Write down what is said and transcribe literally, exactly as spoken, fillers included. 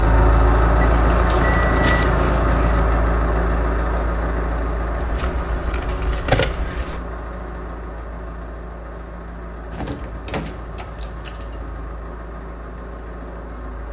(no speech)